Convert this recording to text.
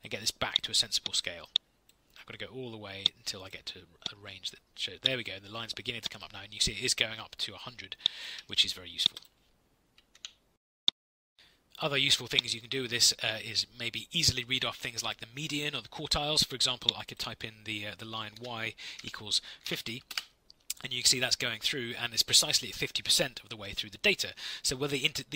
and get this back to a sensible scale. I've got to go all the way until I get to a range that shows. There we go, the line's beginning to come up now, and you see it is going up to 100, which is very useful. Other useful things you can do with this is maybe easily read off things like the median or the quartiles. For example, I could type in the line y equals 50, and you can see that's going through, and it's precisely at 50% of the way through the data. So whether